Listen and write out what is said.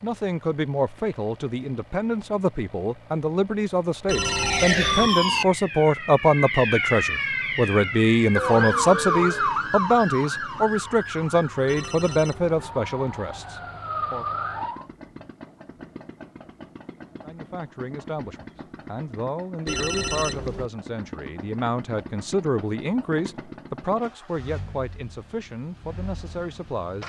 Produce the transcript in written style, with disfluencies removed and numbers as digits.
Nothing could be more fatal to the independence of the people and the liberties of the states than dependence for support upon the public treasure, whether it be in the form of subsidies, of bounties, or restrictions on trade for the benefit of special interests, or manufacturing establishments. And though in the early part of the present century the amount had considerably increased, the products were yet quite insufficient for the necessary supplies